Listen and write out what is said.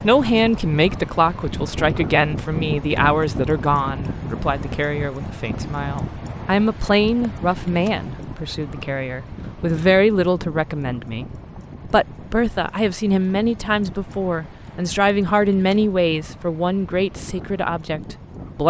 "No hand can make the clock which will strike again for me the hours that are gone," replied the carrier with a faint smile. "I am a plain, rough man," pursued the carrier, "with very little to recommend me. But, Bertha, I have seen him many times before, and striving hard in many ways for one great sacred object."